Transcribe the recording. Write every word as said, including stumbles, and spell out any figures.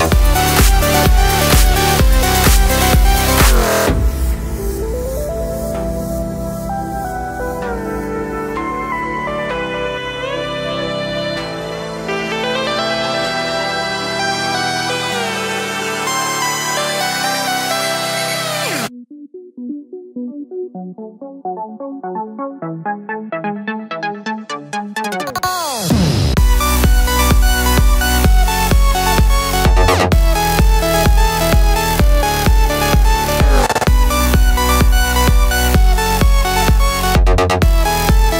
(no speech)